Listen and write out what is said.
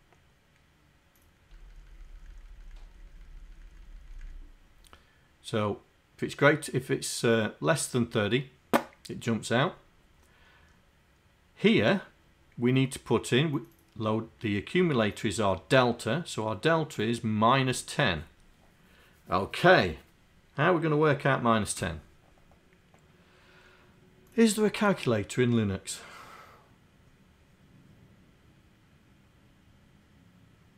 So if it's great, if it's less than 30, it jumps out. Here we need to put in, load the accumulator is our delta, so our delta is minus 10. Okay, how are we going to work out minus 10? Is there a calculator in Linux?